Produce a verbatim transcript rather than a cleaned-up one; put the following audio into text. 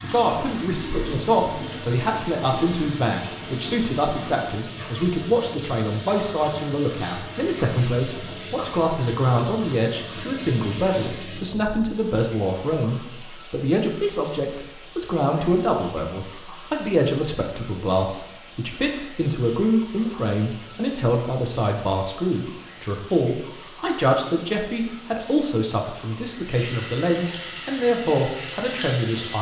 Guard couldn't risk putting us off, so he had to let us into his van, which suited us exactly, as we could watch the train on both sides from the lookout. In the second place, Watchcraft is aground on the edge through a single bevel to snap into the bezel off ring, but the edge of this object was ground to a double bevel, like the edge of a spectacle glass, which fits into a groove in the frame and is held by the sidebar screw. To recall, I judged that Jeffrey had also suffered from dislocation of the lens and therefore had a tremulous